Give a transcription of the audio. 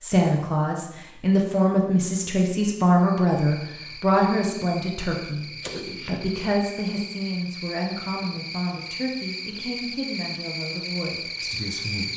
Santa Claus, in the form of Mrs. Tracy's farmer brother, brought her a splendid turkey. But because the Hessians were uncommonly fond of turkey, it came hidden under a load of wood. It's to be a sweet.